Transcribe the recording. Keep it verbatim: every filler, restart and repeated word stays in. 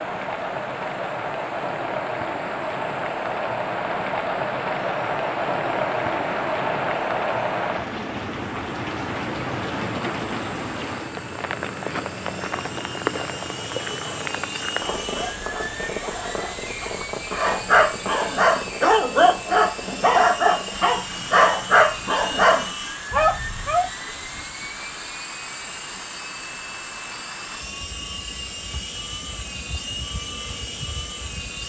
(no speech)